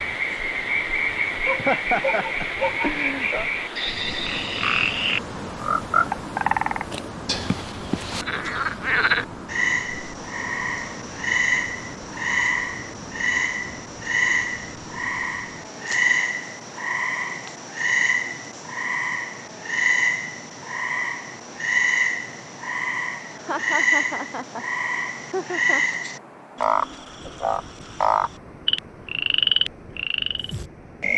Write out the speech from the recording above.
(no speech)